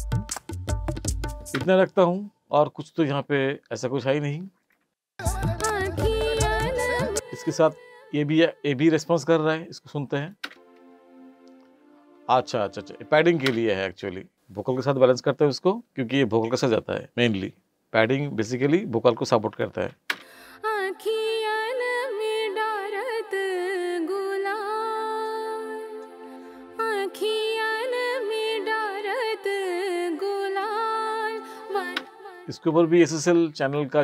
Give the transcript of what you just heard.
इतना रखता हूँ और कुछ तो यहाँ पे ऐसा कुछ है ही नहीं। इसके साथ ये भी रेस्पॉन्स कर रहा है, इसको सुनते हैं। अच्छा, पैडिंग के लिए है एक्चुअली, वोकल के साथ बैलेंस करते हैं उसको, क्योंकि ये वोकल के साथ जाता है मेनली। पैडिंग बेसिकली वोकल को सपोर्ट करता है। इसके ऊपर भी SSL चैनल का